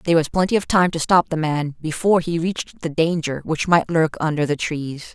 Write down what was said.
There was plenty of time to stop the man before he reached the danger which might lurk under the trees.